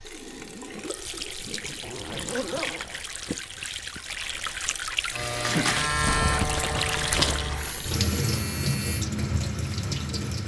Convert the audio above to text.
(no speech)